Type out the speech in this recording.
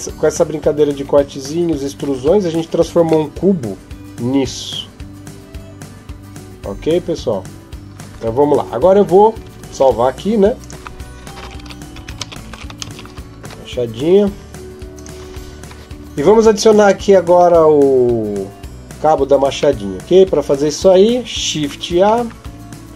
Com essa brincadeira de cortezinhos, extrusões, a gente transformou um cubo nisso. Ok, pessoal? Então vamos lá. Agora eu vou salvar aqui, né? Fechadinha. E vamos adicionar aqui agora o cabo da machadinha, ok? Para fazer isso aí, Shift A.